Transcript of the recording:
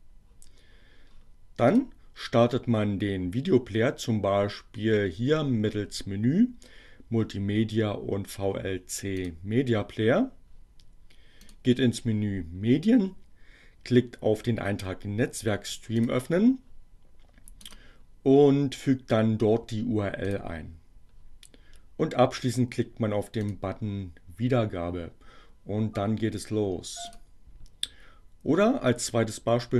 Dann startet man den Videoplayer zum Beispiel hier mittels Menü, Multimedia und VLC Media Player, geht ins Menü Medien, klickt auf den Eintrag Netzwerkstream öffnen und fügt dann dort die URL ein. Und abschließend klickt man auf den Button Wiedergabe und dann geht es los. Oder als zweites Beispiel